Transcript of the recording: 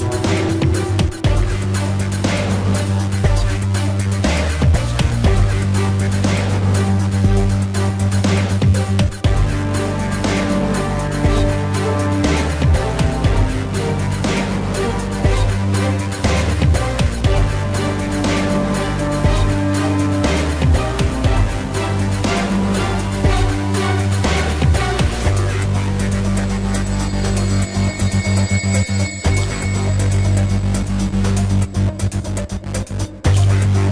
(no speech)